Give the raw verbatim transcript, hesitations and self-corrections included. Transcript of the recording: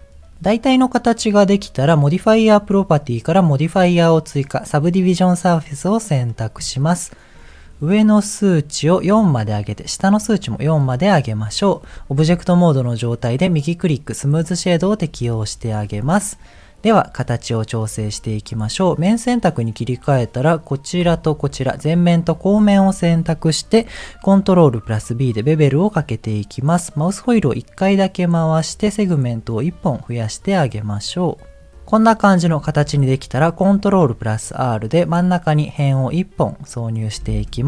大体の形ができたら、モディファイアプロパティからモディファイアを追加、サブディビジョンサーフェスを選択します。上の数値をよんまで上げて、下の数値もよんまで上げましょう。オブジェクトモードの状態で右クリック、スムーズシェードを適用してあげます。では、形を調整していきましょう。面選択に切り替えたら、こちらとこちら、前面と後面を選択して、コントロールプラス ビー でベベルをかけていきます。マウスホイールをいっかいだけ回して、セグメントをいっぽん増やしてあげましょう。こんな感じの形にできたら、コントロールプラス アール で真ん中に辺をいっぽん挿入していきます。